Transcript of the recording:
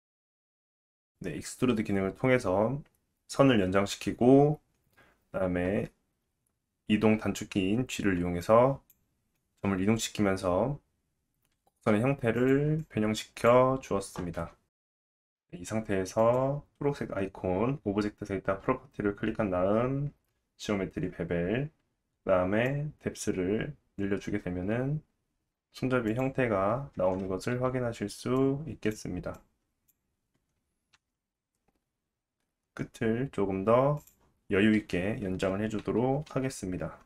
네, 익스트루드 기능을 통해서 선을 연장시키고 그 다음에 이동 단축키인 G를 이용해서 점을 이동시키면서 곡선의 형태를 변형시켜 주었습니다. 이 상태에서 초록색 아이콘 오브젝트에서 일단 프로퍼티를 클릭한 다음 지오메트리 베벨 그 다음에 뎁스를 늘려주게 되면은 손잡이 형태가 나오는 것을 확인하실 수 있겠습니다. 끝을 조금 더 여유 있게 연장을 해주도록 하겠습니다.